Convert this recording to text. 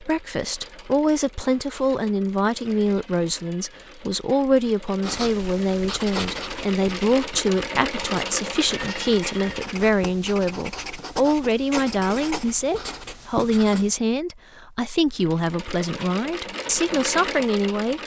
Breakfast, always a plentiful and inviting meal at Roselands, was already upon the table when they returned, and they brought to it appetites sufficiently keen to make it very enjoyable. "All ready, my darling," he said, holding out his hand. "I think you will have a pleasant ride. Signal suffering, anyway.